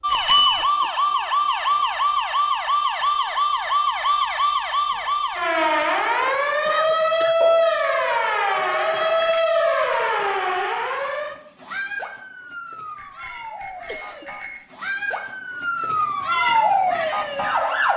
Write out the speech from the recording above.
(no speech)